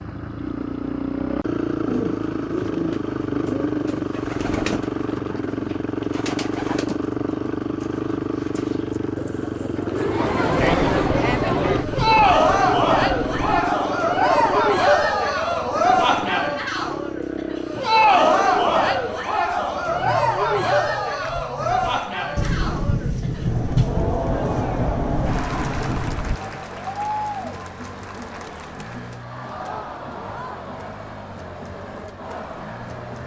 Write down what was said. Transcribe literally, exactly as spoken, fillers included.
(no speech)